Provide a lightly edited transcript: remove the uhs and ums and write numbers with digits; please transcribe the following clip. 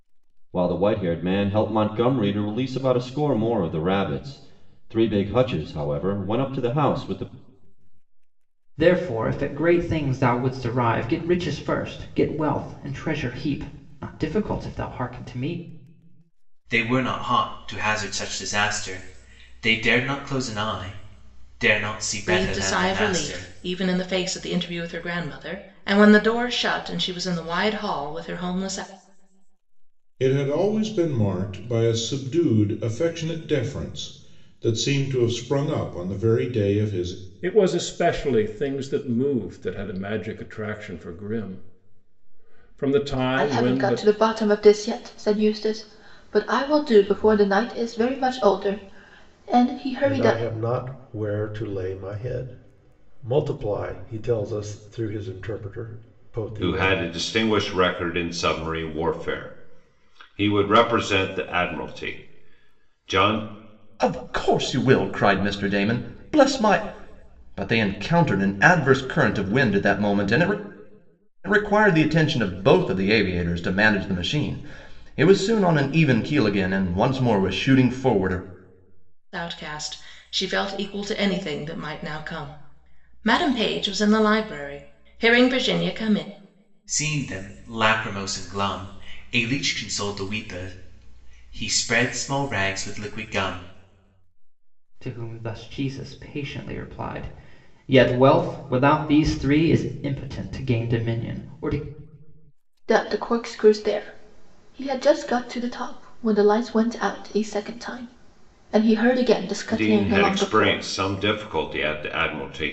while the white-haired man helped Montgomery to release about a score more of the rabbits. Three Big Hutches, however, went up to the house with the "Therefore, if at great things thou wouldst arrive, get riches first, get wealth, and treasure heap. Not difficult, if thou hearken to me." They were not hot to hazard such disaster. They dared not close an eye, dare not see better than the master. Breathed a sigh of relief, even in the face of the interview with her grandmother, and when the door shut and she was in the wide hall with her homeless. It had always been marked by a subdued, affectionate deference that seemed to have sprung up on the very day of his. It was especially things that moved that had a magic attraction for Grim. From the time I haven't got to the bottom of this yet, said Eustace, but I will do before the night is very much older. And he hurried up. I have not where to lay my head. Multiply, he tells us through his interpreter, who had a distinguished record in submarine warfare. He would represent the Admiralty. John? Of course you will, cried Mr. Damon. Bless my... But they encountered an adverse current of wind at that moment, and it required the attention of both of the aviators to manage the machine. It was soon on an even keel again, and once more was shooting forward. Outcast, she felt equal to anything that might now come. Madame Page was in the library, hearing Virginia come in. Seeing them, lachrymose and glum, a leech consoled the weeper. He spread small rags with liquid gum. To whom thus Jesus patiently replied, Yet wealth without these three is impotent to gain dominion, or to... The corkscrews there. He had just got to the top when the lights went out a second time, and he heard again the scuttling along the floor. Dean had experienced some difficulty at the Admiralty.